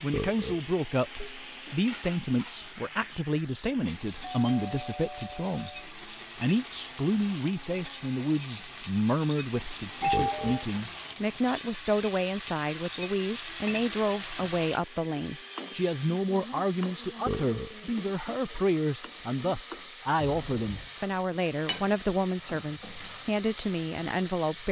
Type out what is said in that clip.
When the council broke up, these sentiments were actively disseminated among the disaffected throng, and each gloomy recess in the woods murmured with seditious meeting. McNutt was stowed away inside with Louise, and they drove away up the lane. She has no more arguments to utter. These are her prayers, and thus I offer them. An hour later, one of the woman servants handed to me an envelope